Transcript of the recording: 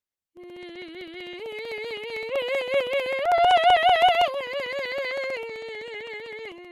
(no speech)